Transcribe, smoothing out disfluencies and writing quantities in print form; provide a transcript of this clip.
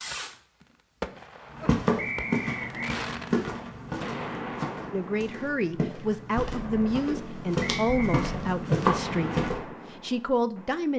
In a great hurry, was out of the mews and almost out of the street. She called Diamond